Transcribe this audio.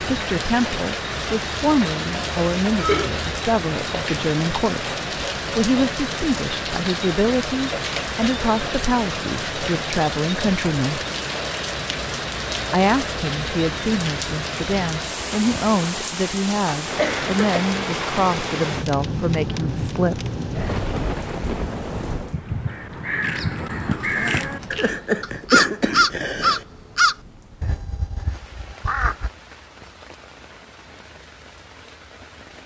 Sister Temple was formerly our minister of several of the German courts, where he was distinguished by his ability and his hospitality with traveling countrymen. I asked him if he had seen her since the dance, and he owned that he had, and then was cross with himself for making the slip.